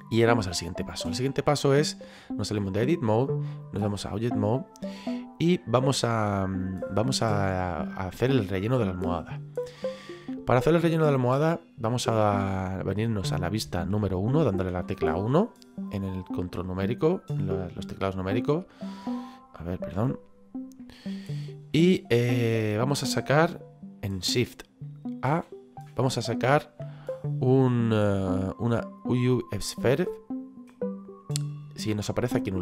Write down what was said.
Y llegamos al siguiente paso. El siguiente paso es, nos salimos de Edit Mode, nos vamos a Object Mode y vamos a hacer el relleno de la almohada. Para hacer el relleno de la almohada vamos a venirnos a la vista número 1, dándole la tecla 1 en el control numérico, los teclados numéricos. A ver, perdón. Y vamos a sacar en Shift A, vamos a sacar una UV Sphere. Si nos aparece aquí en un